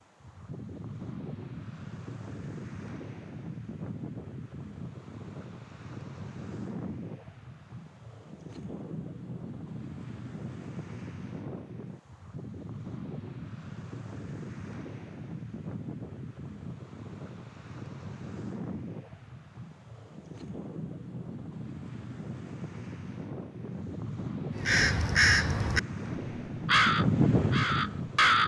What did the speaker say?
(no speech)